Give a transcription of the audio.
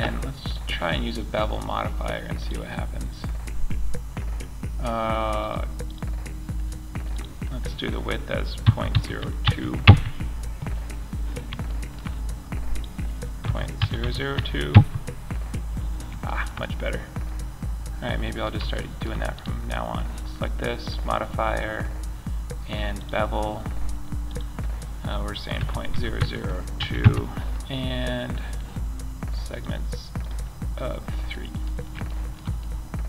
And let's try and use a bevel modifier and see what happens. Let's do the width as 0.02. 0.002. Much better. Alright, maybe I'll just start doing that from now on. Select this, modifier, and bevel. We're saying 0.002 and segments of 3.